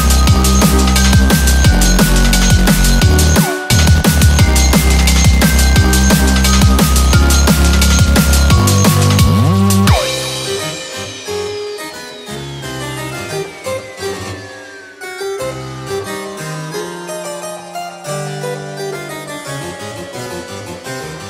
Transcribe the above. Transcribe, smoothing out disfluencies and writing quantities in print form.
(no speech)